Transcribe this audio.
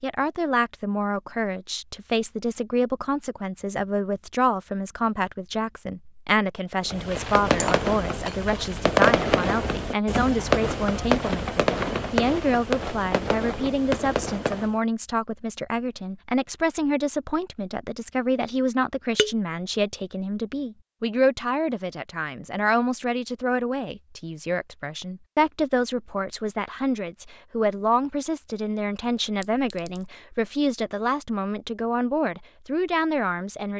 Yet Arthur lacked the moral courage to face the disagreeable consequences of a withdrawal from his compact with Jackson, and a confession to his father or Boris of the wretch's design upon Elsie, and his own disgraceful entanglement with him. The young girl replied by repeating the substance of the morning's talk with Mr. Egerton, and expressing her disappointment at the discovery that he was not the Christian man she had taken him to be. "We grow tired of it at times, and are almost ready to throw it away, to use your expression." The effect of those reports was that hundreds, who had long persisted in their intention of emigrating, refused at the last moment to go on board, threw down their arms, and